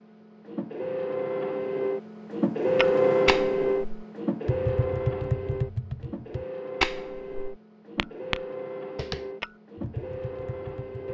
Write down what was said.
(no speech)